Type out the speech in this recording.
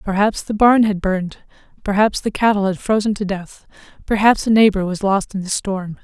Perhaps the barn had burned. Perhaps the cattle had frozen to death. Perhaps a neighbor was lost in the storm.